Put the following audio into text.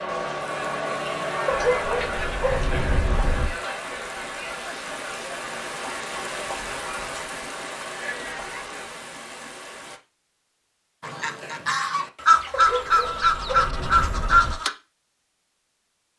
(no speech)